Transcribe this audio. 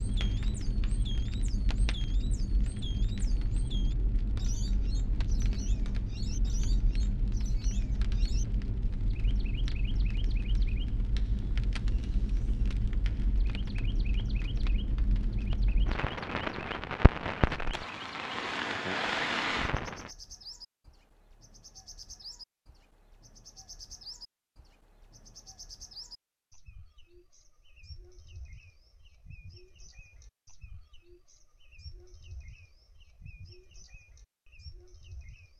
(no speech)